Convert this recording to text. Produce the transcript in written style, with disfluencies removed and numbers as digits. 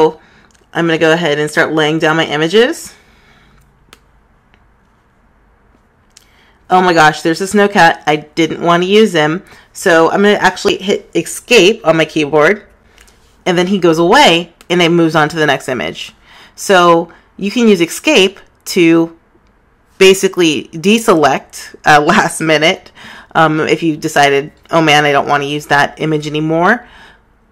I'm going to go ahead and start laying down my images. Oh my gosh, there's a snowcat. I didn't want to use him. So I'm going to actually hit escape on my keyboard. And then he goes away and it moves on to the next image. So you can use escape to basically deselect last minute if you decided, oh man, I don't want to use that image anymore.